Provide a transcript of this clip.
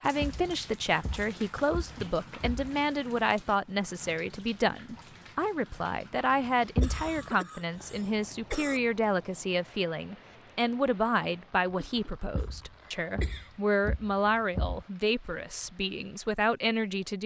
Having finished the chapter, he closed the book and demanded what I thought necessary to be done. I replied that I had entire confidence in his superior delicacy of feeling, and would abide by what he proposed. Were malarial, vaporous beings without energy to